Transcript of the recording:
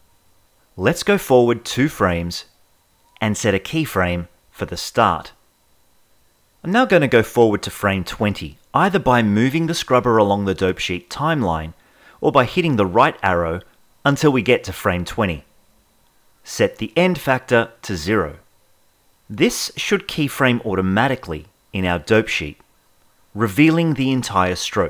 Let's go forward 2 frames and set a keyframe for the start. I'm now going to go forward to frame 20, either by moving the scrubber along the dope sheet timeline or by hitting the right arrow until we get to frame 20. Set the end factor to 0. This should keyframe automatically in our dope sheet, revealing the entire stroke.